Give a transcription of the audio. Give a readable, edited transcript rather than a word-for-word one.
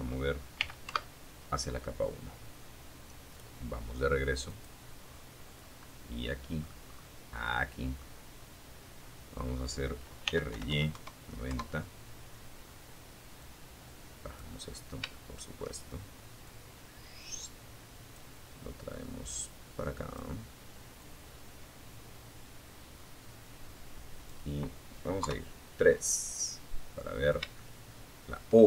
a mover hacia la capa 1. Vamos de regreso y aquí vamos a hacer RY 90. Bajamos esto, por supuesto, lo traemos para acá y vamos a ir 3 para ver la O.